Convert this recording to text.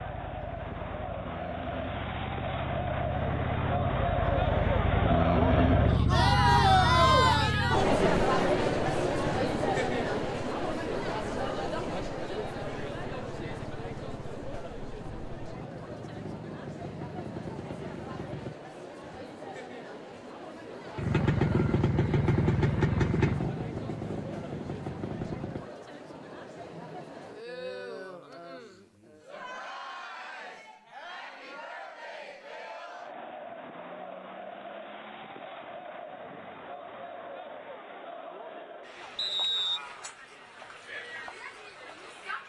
(no speech)